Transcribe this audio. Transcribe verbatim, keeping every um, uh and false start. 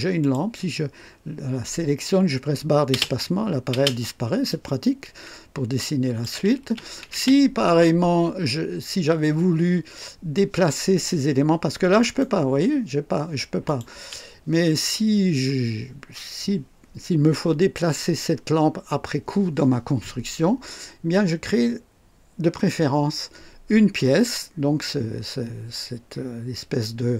J'ai une lampe, si je la sélectionne, je presse barre d'espacement, l'appareil disparaît, c'est pratique pour dessiner la suite. Si pareillement, je, si j'avais voulu déplacer ces éléments, parce que là je ne peux pas, vous voyez, je ne peux pas. Mais si je, si, s'il me faut déplacer cette lampe après coup dans ma construction, eh bien je crée de préférence une pièce, donc ce, ce, cette espèce de